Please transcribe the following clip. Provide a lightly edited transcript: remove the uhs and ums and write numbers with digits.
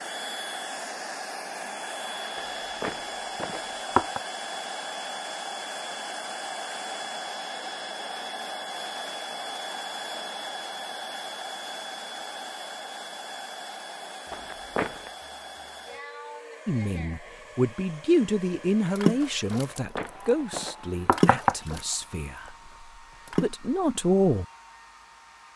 Would be due to the inhalation of that ghostly atmosphere. But not all.